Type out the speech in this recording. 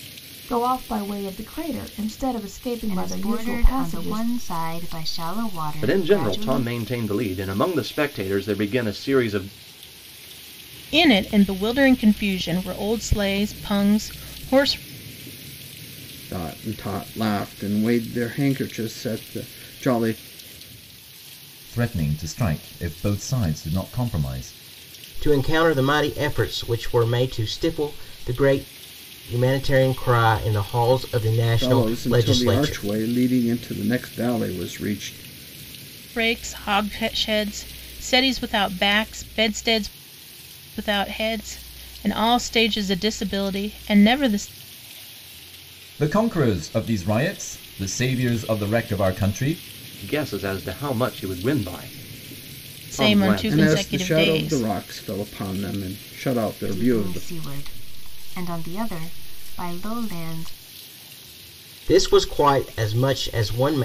go off by way of the crater instead of escaping by their usual passages. On the one side by shallow water. But in general, Tom maintained the lead, and among the spectators there began a series of... In it, in bewildering confusion, were old sleighs, pungs, horse... Dot and Tot laughed and waved their handkerchiefs at the jolly... threatening to strike if both sides did not compromise. To encounter the mighty efforts which were made to stifle the great humanitarian cry in the halls of the national legislature. Until the archway leading into the next valley was reached. Brakes, hogsheads, settees without backs, bedsteads without heads, in all stages of disability, and never the... The conquerors of these riots, the saviors of the wreck of our country, guesses as to how much he would win by. Same on 2 consecutive days. And as the shadow of the rocks fell upon them and shut out their view of the seaward, and on the other, by low land. This was quite as much as one